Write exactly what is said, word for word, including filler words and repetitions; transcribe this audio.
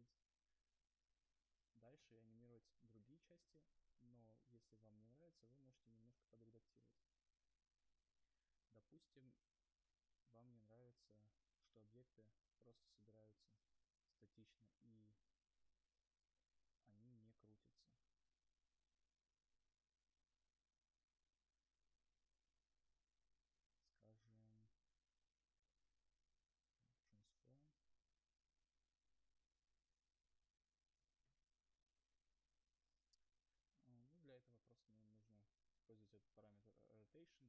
дальше и анимировать другие части, но если вам не нравится, вы можете немножко подредактировать. Допустим, вам не нравится, что объекты просто собираются статично и они не крутятся. Скажем, transform. Ну, для этого просто нам нужно использовать этот параметр rotation